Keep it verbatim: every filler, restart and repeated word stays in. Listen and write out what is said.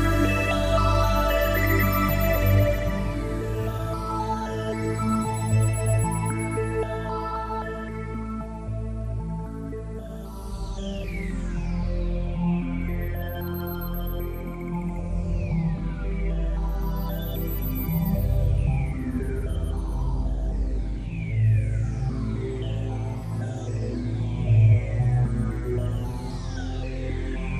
(no speech)